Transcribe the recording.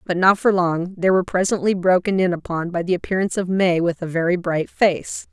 But not for long. They were presently broken in upon by the appearance of May with a very bright face.